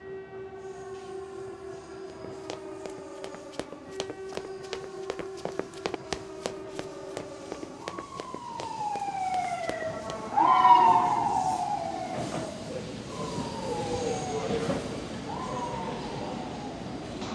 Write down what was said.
(no speech)